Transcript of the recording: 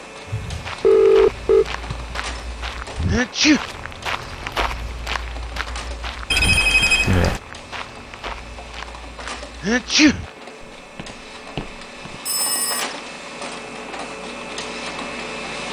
Achoo! Achoo!